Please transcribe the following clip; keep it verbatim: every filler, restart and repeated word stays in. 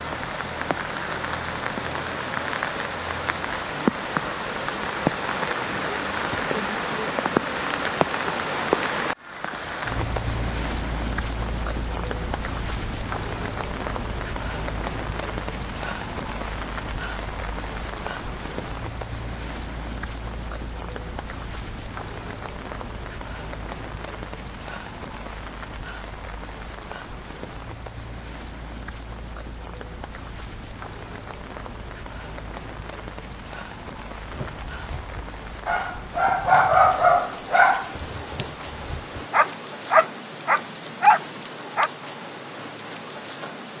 (no speech)